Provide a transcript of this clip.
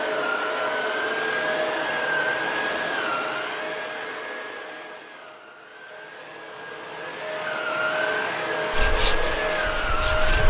(no speech)